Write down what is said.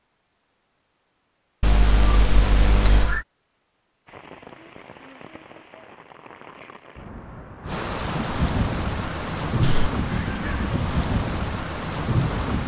(no speech)